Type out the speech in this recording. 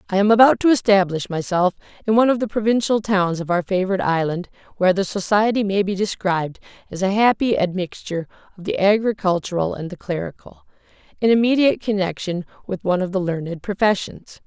I am about to establish myself in one of the provincial towns of our favored island, where the society may be described as a happy admixture of the agricultural and the clerical, in immediate connection with one of the learned professions.